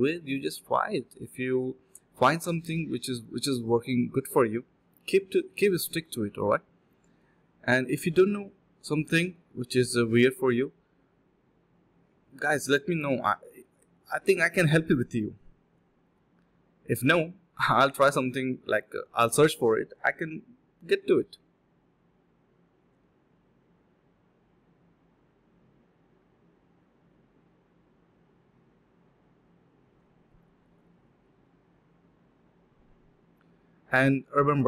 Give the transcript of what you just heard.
you just try it. If you find something which is working good for you, stick to it, all right? And if you don't know something which is weird for you, guys, let me know. I think I can help you with you. If no, I'll try something like I'll search for it. I can get to it. And remember,